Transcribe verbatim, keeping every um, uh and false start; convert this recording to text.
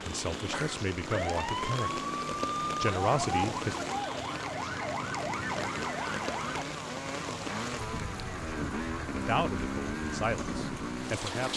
and selfishness may become wanted character. Generosity is... doubt of the cold and silence, and perhaps